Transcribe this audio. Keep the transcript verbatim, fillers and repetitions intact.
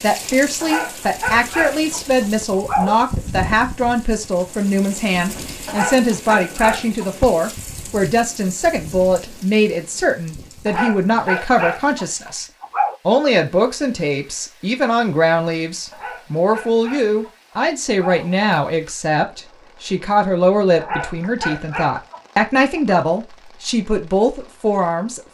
That fiercely but accurately sped missile knocked the half-drawn pistol from Newman's hand and sent his body crashing to the floor, where Destin's second bullet made it certain that he would not recover consciousness. Only at books and tapes, even on ground leaves. More fool you. I'd say right now, except... She caught her lower lip between her teeth and thought. Jackknifing double, she put both forearms